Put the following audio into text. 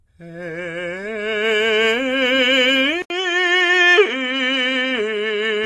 (no speech)